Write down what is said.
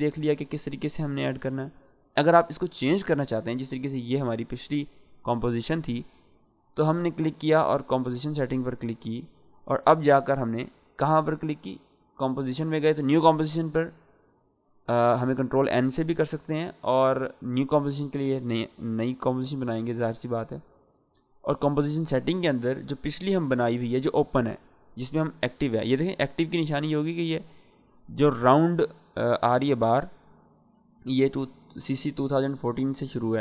देख लिया कि किस तरीके से हमने ऐड करना है। अगर आप इसको चेंज करना चाहते हैं, जिस तरीके से ये हमारी पिछली कॉम्पोजिशन थी, तो हमने क्लिक किया और कॉम्पोजिशन सेटिंग पर क्लिक की और अब जाकर हमने कहाँ पर क्लिक की, कॉम्पोजिशन में गए तो न्यू कॉम्पोजिशन पर हमें कंट्रोल N से भी कर सकते हैं और न्यू कॉम्पोजिशन के लिए नई कॉम्पोजिशन बनाएंगे, ज़ाहिर सी बात है। और कॉम्पोजिशन सेटिंग के अंदर जो पिछली हम बनाई हुई है, जो ओपन है, जिसमें हम एक्टिव है, ये देखें एक्टिव की निशानी होगी कि ये जो राउंड आ रही है बार, ये CC 2014 से शुरू है,